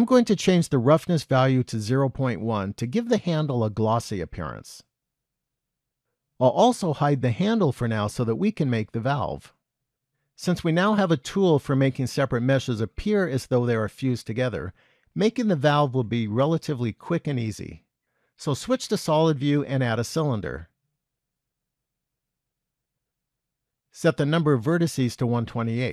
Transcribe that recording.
I'm going to change the roughness value to 0.1 to give the handle a glossy appearance. I'll also hide the handle for now so that we can make the valve. Since we now have a tool for making separate meshes appear as though they are fused together, making the valve will be relatively quick and easy. So switch to solid view and add a cylinder. Set the number of vertices to 128.